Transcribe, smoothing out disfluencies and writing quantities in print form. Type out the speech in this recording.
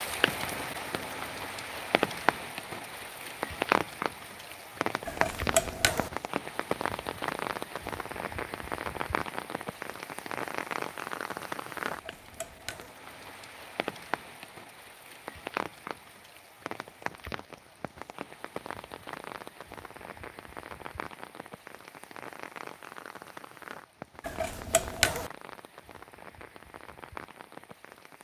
(no speech)